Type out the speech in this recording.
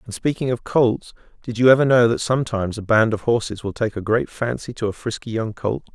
And speaking of colts, did you ever know that sometimes a band of horses will take a great fancy to a frisky young colt?